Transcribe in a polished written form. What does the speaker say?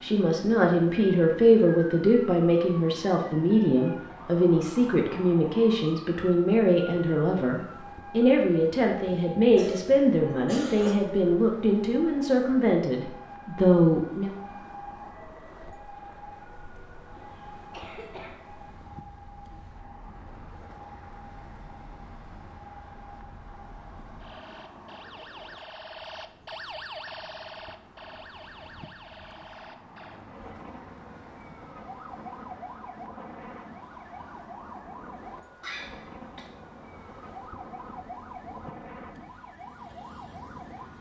She must not impede her favor with the Duke by making herself the medium of any secret communications between Mary and her lover. In every attempt they had made to spend their money they had been looked into and circumvented, though